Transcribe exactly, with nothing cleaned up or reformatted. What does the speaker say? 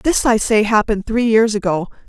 This, I say, happened three years ago,